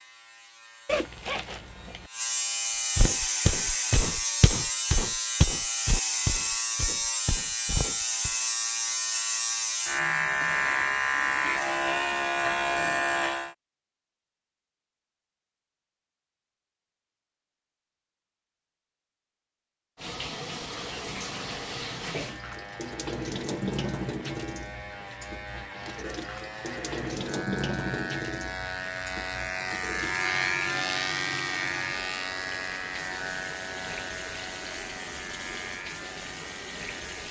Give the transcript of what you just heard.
(no speech)